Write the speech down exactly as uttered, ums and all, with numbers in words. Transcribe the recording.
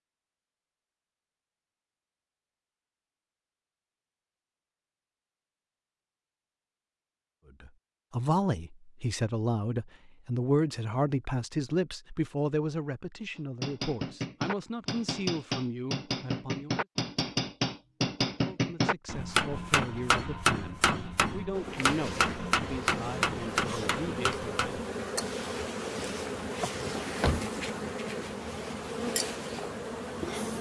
A volley, he said aloud, and the words had hardly passed his lips before there was a repetition of the reports. I must not conceal from you that upon your ultimate success or failure of the plan, we don't know these five until you did.